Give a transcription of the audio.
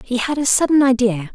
He had a sudden idea.